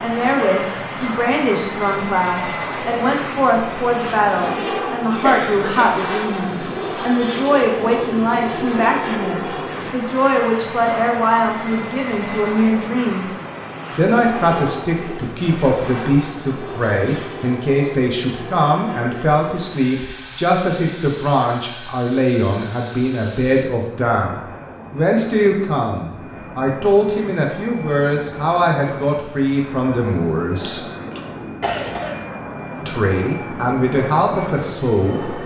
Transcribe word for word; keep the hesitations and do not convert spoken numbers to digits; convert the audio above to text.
And therewith he brandished Throngcloud, and went forth toward the battle, and the heart grew hot within him, and the joy of waking life came back to him, the joy which but erewhile he had given to a mere dream. Then I cut a stick to keep off the beasts of prey, in case they should come, and fell to sleep, just as if the branch I lay on had been a bed of down. Whence do you come? I told him in a few words how I had got free from the Moors. Tree, and with the help of a saw,